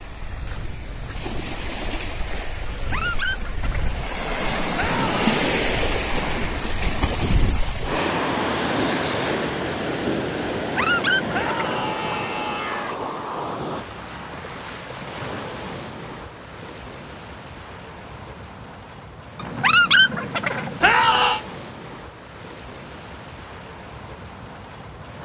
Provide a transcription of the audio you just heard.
(no speech)